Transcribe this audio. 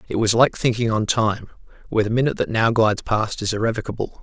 It was like thinking on time, where the minute that now glides past is irrevocable.